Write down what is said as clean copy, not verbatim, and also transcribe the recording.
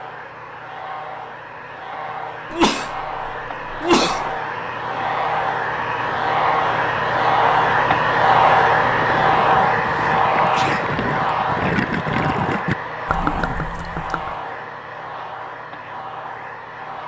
(no speech)